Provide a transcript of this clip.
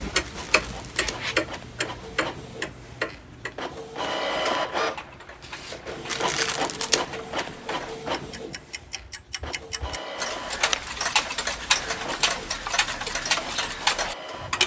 (no speech)